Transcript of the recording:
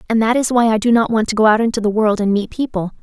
And that is why I do not want to go out into the world and meet people.